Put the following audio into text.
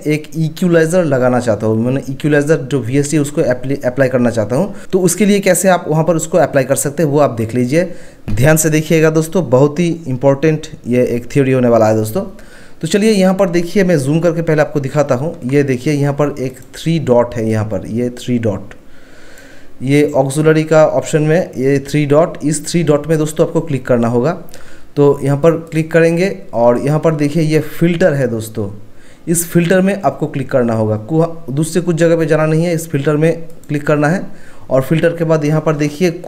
एक इक्वलाइज़र लगाना चाहता हूँ, मैंने इक्वलाइज़र जो VST है उसको अप्लाई करना चाहता हूँ, तो उसके लिए कैसे आप वहाँ पर उसको अप्लाई कर सकते हैं वो आप देख लीजिए। ध्यान से देखिएगा दोस्तों, बहुत ही इंपॉर्टेंट ये एक थ्योरी होने वाला है दोस्तों। तो चलिए यहाँ पर देखिए, मैं जूम करके पहले आपको दिखाता हूँ। ये देखिए यहाँ पर एक 3 डॉट है, यहाँ पर ये 3 डॉट, ये ऑक्सिलरी का ऑप्शन में ये 3 डॉट, इस 3 डॉट में दोस्तों आपको क्लिक करना होगा। तो यहाँ पर क्लिक करेंगे और यहाँ पर देखिए ये फ़िल्टर है दोस्तों, इस फिल्टर में आपको क्लिक करना होगा। दूसरे कुछ जगह पे जाना नहीं है, इस फिल्टर में क्लिक करना है। और फिल्टर के बाद यहाँ पर देखिए